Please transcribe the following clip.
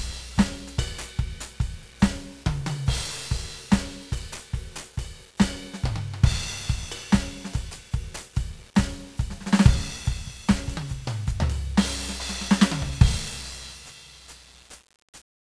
(no speech)